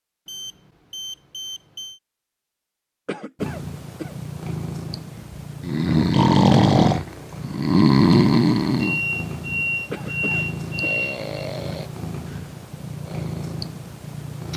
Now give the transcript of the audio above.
(no speech)